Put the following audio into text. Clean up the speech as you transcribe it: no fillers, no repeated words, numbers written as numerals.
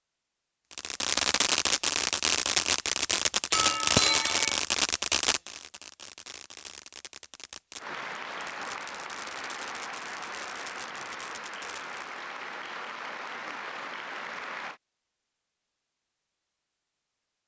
(no speech)